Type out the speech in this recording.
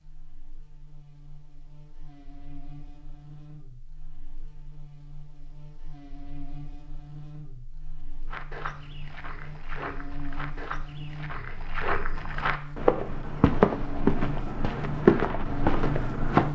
(no speech)